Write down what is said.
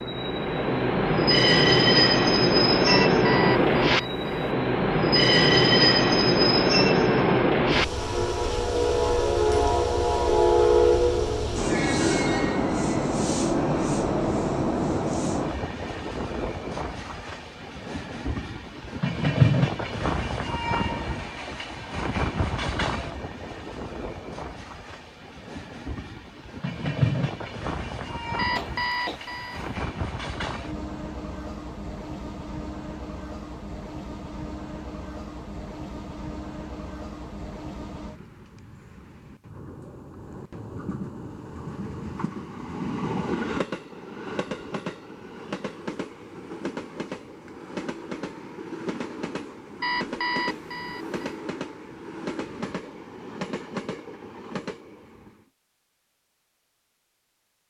(no speech)